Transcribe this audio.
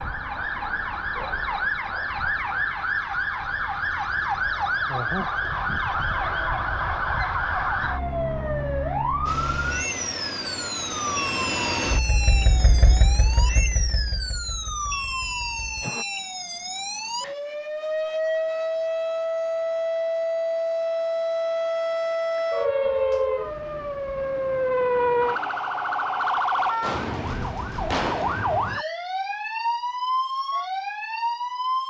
(no speech)